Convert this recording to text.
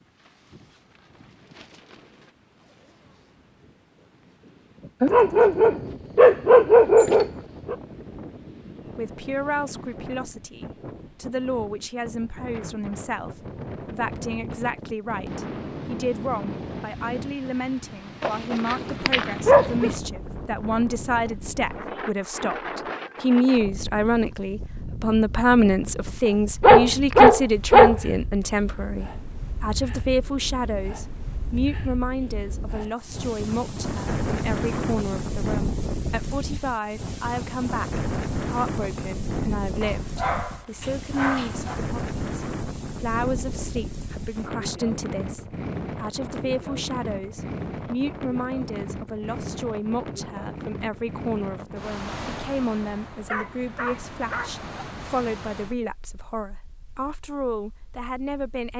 With puerile scrupulosity to the law which he has imposed on himself of acting exactly right, he did wrong by idly lamenting while he marked the progress of a mischief that one decided step would have stopped. He mused ironically upon the permanence of things usually considered transient and temporary. Out of the fearful shadows, mute reminders of a lost joy mocked her from every corner of the room. At 45 I have come back, heartbroken, and I have lived. The silken leaves of the poppies, flowers of sleep, have been crushed into this. Out of the fearful shadows, mute reminders of a lost joy mocked her from every corner of the room. It came on them as a lugubrious flash, followed by the relapse of horror. After all, there had never been